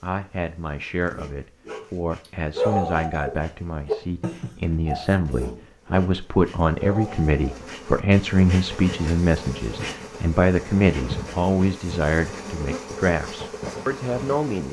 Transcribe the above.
I had my share of it, for as soon as I got back to my seat in the assembly, I was put on every committee for answering his speeches and messages, and by the committees always desired to make the drafts. Words have no meaning.